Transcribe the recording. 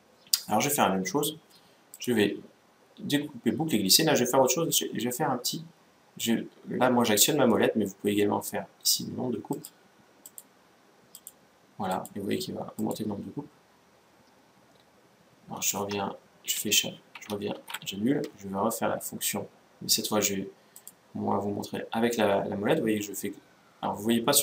Alors je vais faire la même chose. Je vais découper, boucle et glisser. Là, je vais faire autre chose. Je vais faire un petit... Là, moi, j'actionne ma molette, mais vous pouvez également faire ici le nombre de coupes. Voilà, et vous voyez qu'il va augmenter le nombre de coupes. Alors, je reviens, je fais échappe, je reviens, j'annule. Je vais refaire la fonction. Mais cette fois, je vais vous montrer avec la molette. Vous voyez que je fais... Alors, vous ne voyez pas sur